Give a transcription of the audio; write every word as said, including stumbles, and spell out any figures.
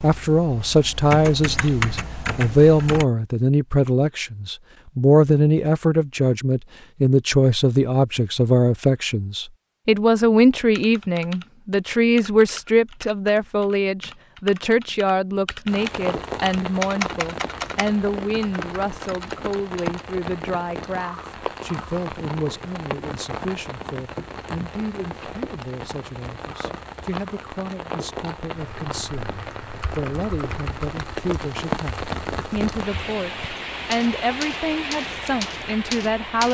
After all, such ties as these avail more than any predilections, more than any effort of judgment in the choice of the objects of our affections. It was a wintry evening. The trees were stripped of their foliage, the churchyard looked naked and mournful, and the wind rustled coldly through the dry grass. She felt it was only insufficient for, indeed incapable of such an office. She had the chronic discomfort of concealment, where Letty had but a feverish attack. Into the porch, and everything had sunk into that hallowed